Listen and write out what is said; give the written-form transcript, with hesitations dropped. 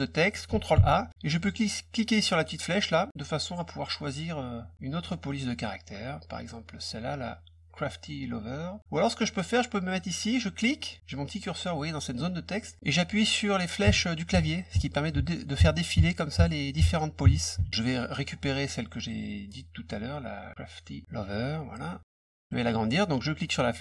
de texte, CTRL A, et je peux cliquer sur la petite flèche là, de façon à pouvoir choisir une autre police de caractère, par exemple celle-là, la Crafty Lover. Ou alors ce que je peux faire, je peux me mettre ici, je clique, j'ai mon petit curseur, vous voyez, dans cette zone de texte, et j'appuie sur les flèches du clavier, ce qui permet de faire défiler comme ça les différentes polices. Je vais récupérer celle que j'ai dite tout à l'heure, la Crafty Lover, voilà. Je vais l'agrandir, donc je clique sur la